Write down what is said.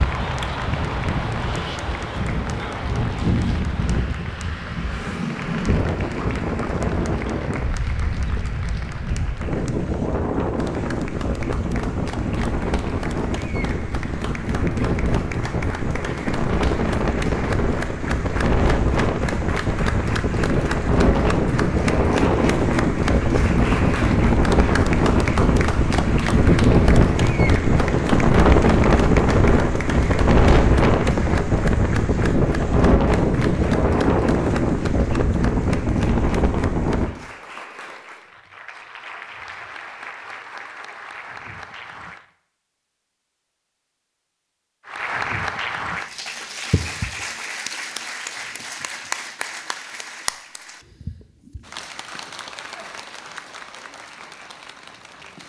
(no speech)